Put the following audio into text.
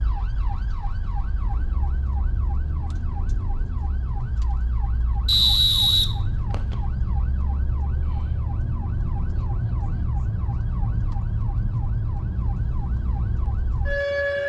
(no speech)